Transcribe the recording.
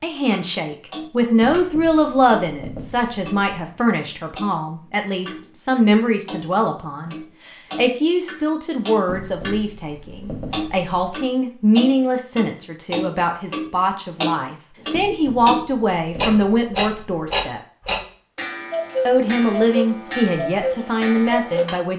A handshake, with no thrill of love in it, such as might have furnished her palm, at least some memories to dwell upon. A few stilted words of leave-taking, a halting, meaningless sentence or two about his botch of life. Then he walked away from the Wentworth doorstep. Owed him a living, he had yet to find the method by which